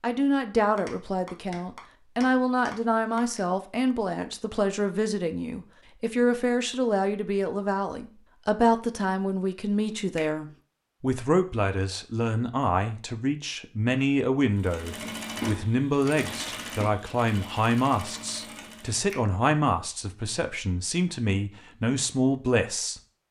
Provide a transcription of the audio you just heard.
"I do not doubt it," replied the Count, "and I will not deny myself and Blanche the pleasure of visiting you, if your affairs should allow you to be at La Vallée, about the time when we can meet you there." With rope ladders learn I to reach many a window, with nimble legs that I climb high masts. To sit on high masts of perception seemed to me no small bliss.